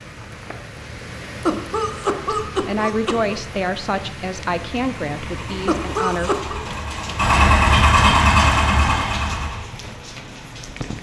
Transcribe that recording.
And I rejoice they are such as I can grant with ease and honor.